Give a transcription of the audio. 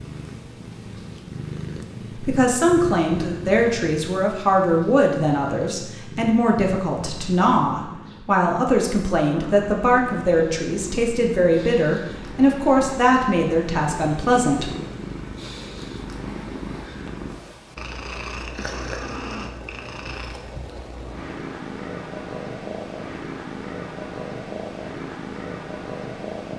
Because some claimed that their trees were of harder wood than others and more difficult to gnaw, while others complained that the bark of their trees tasted very bitter, and of course that made their task unpleasant.